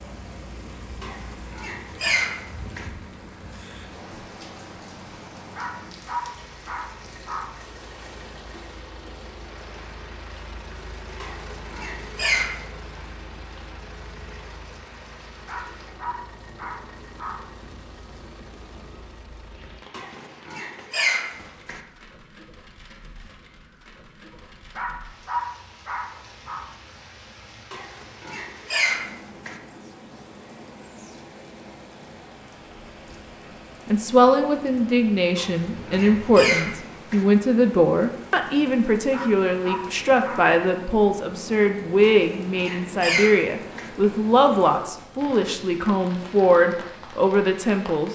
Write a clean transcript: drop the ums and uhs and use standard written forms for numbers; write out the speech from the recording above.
And swelling with indignation and importance, he went to the door, not even particularly struck by the Pole's absurd wig made in Siberia, with love-locks foolishly combed forward over the temples.